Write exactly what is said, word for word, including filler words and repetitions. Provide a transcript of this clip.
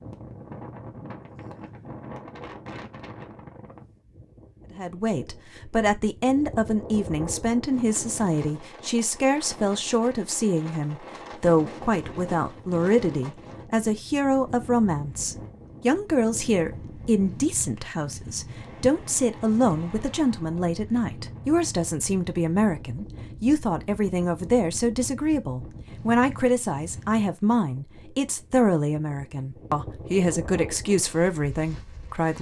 Had weight, but at the end of an evening spent in his society, she scarce fell short of seeing him, though quite without luridity, as a hero of romance. Young girls here, in decent houses, don't sit alone with a gentleman late at night. Yours doesn't seem to be American. You thought everything over there so disagreeable. When I criticize, I have mine. It's thoroughly American. Oh, he has a good excuse for everything, cried